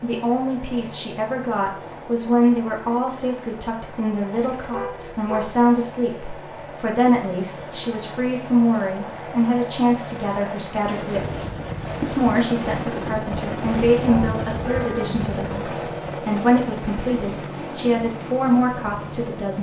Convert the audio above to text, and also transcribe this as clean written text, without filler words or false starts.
The only peace she ever got was when they were all safely tucked in their little cots and were sound asleep, for then at least she was freed from worry and had a chance to gather her scattered wits. Once more she sent for the carpenter and bade him build a third addition to the house, and when it was completed, she added 4 more cots to the dozen